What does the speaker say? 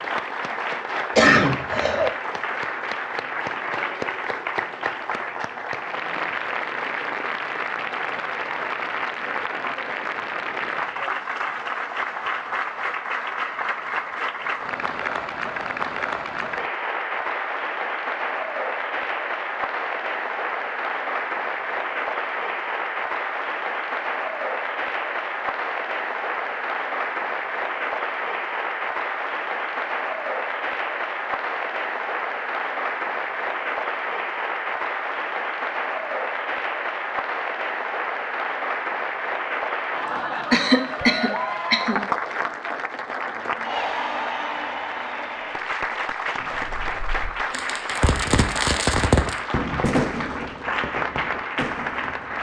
(no speech)